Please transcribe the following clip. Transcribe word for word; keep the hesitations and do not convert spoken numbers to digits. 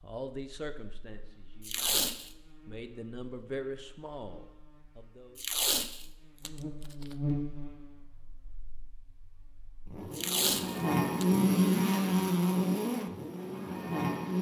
All these circumstances you made the number very small of those.